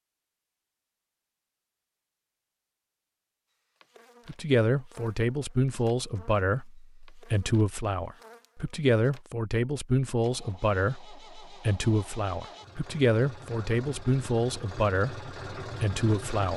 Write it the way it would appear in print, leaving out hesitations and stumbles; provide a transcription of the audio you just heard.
Cook together 4 tablespoonfuls of butter and 2 of flour. Cook together 4 tablespoonfuls of butter and 2 of flour. Cook together 4 tablespoonfuls of butter and 2 of flour.